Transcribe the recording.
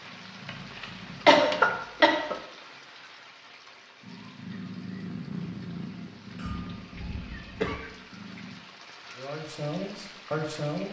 Large sounds